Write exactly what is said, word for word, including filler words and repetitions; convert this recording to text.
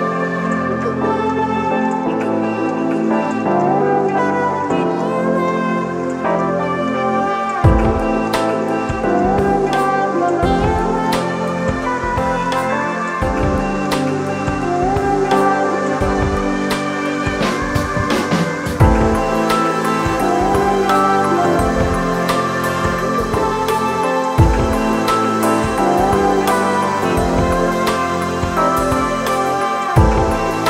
(no speech)